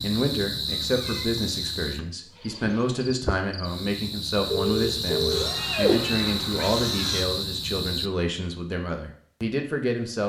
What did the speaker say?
In winter, except for business excursions, he spent most of his time at home making himself one with his family and entering into all the details of his children's relations with their mother. He did forget himself